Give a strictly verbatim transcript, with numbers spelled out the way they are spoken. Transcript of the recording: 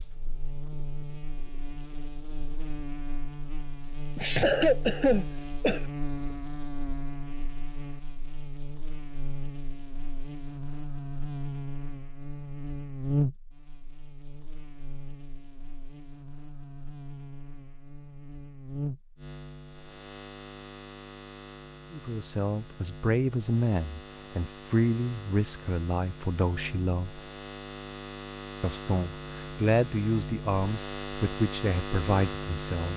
Herself as brave as a man and freely risk her life for those she loved. Gaston, glad to use the arms with which they had provided themselves,